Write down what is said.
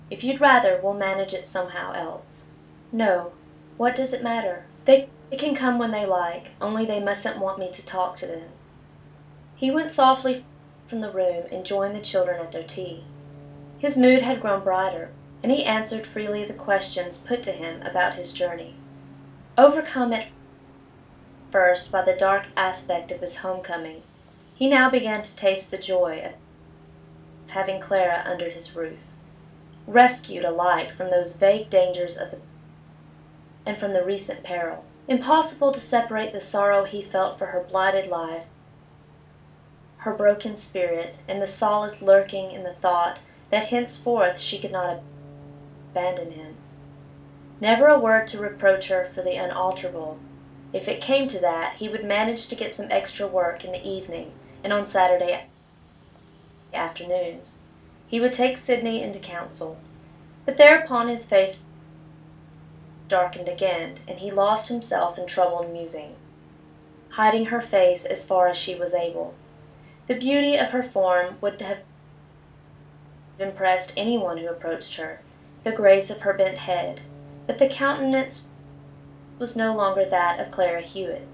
If you'd rather, we'll manage it somehow else." "No. What does it matter? They can come when they like, only they mustn't want me to talk to them." He went softly from the room and joined the children at their tea. His mood had grown brighter, and he answered freely the questions put to him about his journey. Overcome at first by the dark aspect of his homecoming, he now began to taste the joy of having Clara under his roof, rescued alike from those vague dangers and from the recent peril. Impossible to separate the sorrow he felt for her blighted life, her broken spirit, and the solace lurking in the thought that henceforth she could not abandon him. Never a word to reproach her for the unalterable. If it came to that, he would manage to get some extra work in the evening and on Saturday afternoons. He would take Sidney into counsel. But thereupon his face darkened again, and he lost himself in troubled musing, hiding her face as far as she was able. The beauty of her form would have impressed anyone who approached her, the grace of her bent head, but the countenance was no longer that of Clara Hewitt.